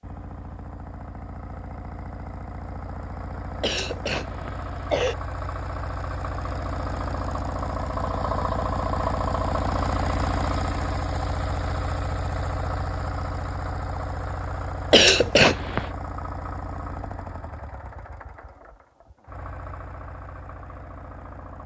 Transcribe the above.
(no speech)